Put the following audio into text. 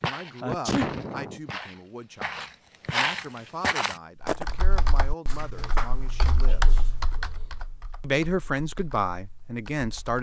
When I grew up, I too became a woodchopper. And after my father died, I took care of my old mother as long as she lived. Bade her friends goodbye and again started